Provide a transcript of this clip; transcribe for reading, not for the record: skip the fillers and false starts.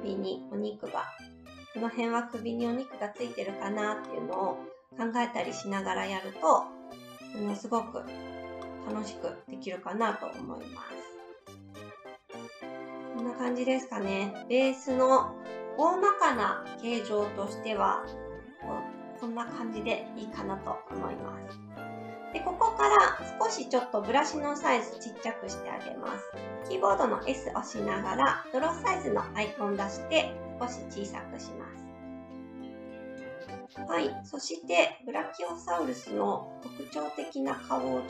首にお肉が、この辺は首にお肉がついてるかなっていうのを考えたりしながらやると、すごく楽しくできるかなと思います。こんな感じですかね。ベースの大まかな形状としては、こんな感じでいいかなと思います。で、ここから少しちょっとブラシのサイズちっちゃくしてあげます。キーボードの S 押しながら、ドローサイズのアイコン出して少し小さくします。はい。そして、ブラキオサウルスの特徴的な顔をちょっ